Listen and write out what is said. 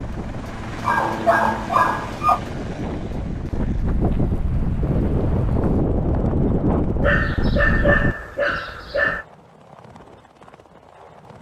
(no speech)